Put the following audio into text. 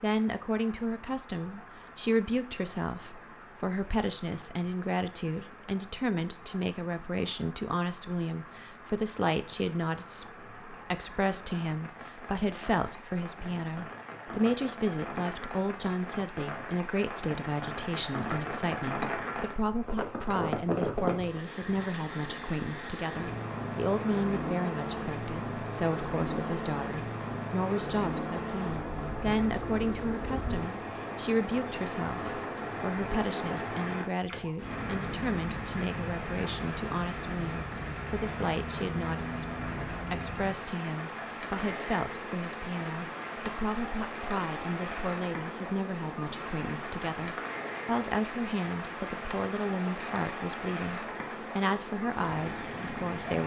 Then, according to her custom, she rebuked herself for her pettishness and ingratitude, and determined to make a reparation to honest William for the slight she had not expressed to him, but had felt for his piano. The Major's visit left old John Sedley in a great state of agitation and excitement, but proper pride and this poor lady had never had much acquaintance together. The old man was very much affected, so of course was his daughter, nor was Joss without feeling. Then, according to her custom, she rebuked herself for her pettishness and ingratitude, and determined to make a reparation to honest William for the slight she had not expressed to him, but had felt for his piano. But proper pride and this poor lady had never had much acquaintance together. Held out her hand, but the poor little woman's heart was bleeding, and as for her eyes, of course they were